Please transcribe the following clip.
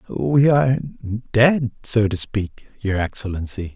We are dead, so to speak, Your Excellency.